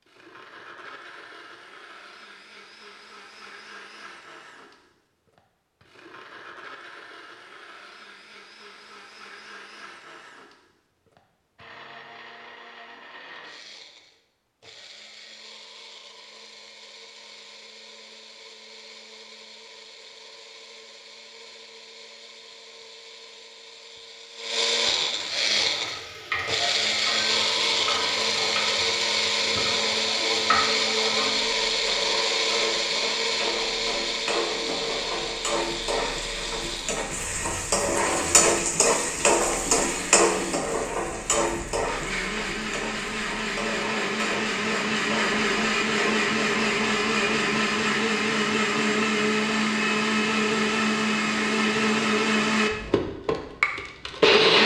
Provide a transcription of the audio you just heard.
(no speech)